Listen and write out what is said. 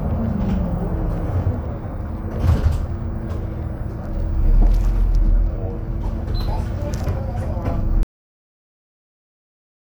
(no speech)